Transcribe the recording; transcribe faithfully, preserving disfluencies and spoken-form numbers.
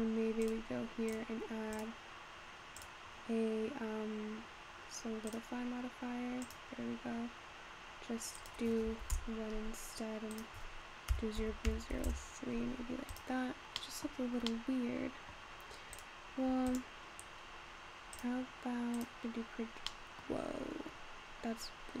Maybe we go here and add a um, solidify modifier. There we go. Just do one instead and do zero point zero three, maybe like that. Just looks a little weird. Well, how about we do predict? Whoa, that's